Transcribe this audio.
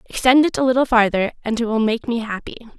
Extend it a little farther and it will make me happy.